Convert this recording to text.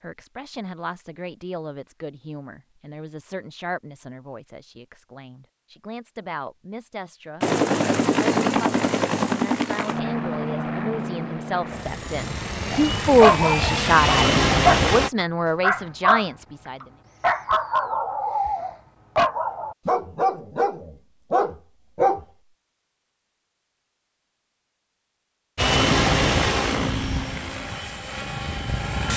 Her expression had lost a great deal of its good humor, and there was a certain sharpness in her voice as she exclaimed. She glanced about. Miss Destra and then frowned angrily as the Hoosian himself stepped in. "You fooled me," she shot at him. The woodsmen were a race of giants beside the